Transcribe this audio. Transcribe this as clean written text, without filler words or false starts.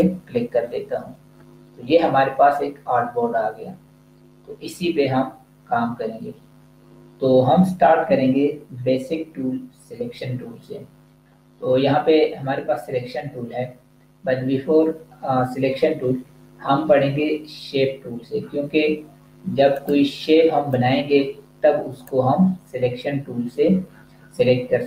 Click कर देता हूँ तो ये हमारे पास एक आर्टबोर्ड आ गया। तो इसी पे हम काम करेंगे। तो हम स्टार्ट करेंगे बेसिक टूल सिलेक्शन टूल से। तो यहाँ पे हमारे पास सिलेक्शन टूल है, बट बिफोर सिलेक्शन टूल हम पढ़ेंगे शेप टूल से, क्योंकि जब कोई शेप हम बनाएंगे तब उसको हम सिलेक्शन टूल से सिलेक्ट कर